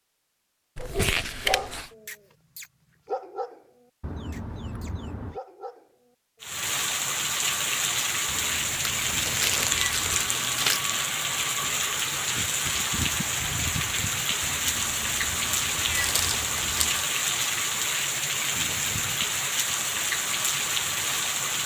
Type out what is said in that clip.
(no speech)